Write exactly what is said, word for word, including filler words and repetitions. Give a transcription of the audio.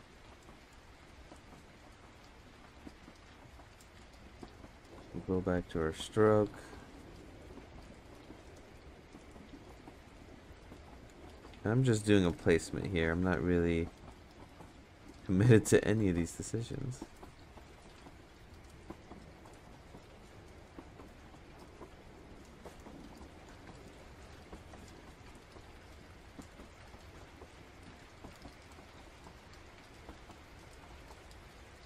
We'll go back to our stroke. I'm just doing a placement here. I'm not really committed to any of these decisions.